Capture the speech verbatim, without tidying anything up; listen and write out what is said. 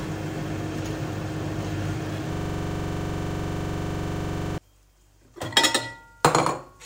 (no speech)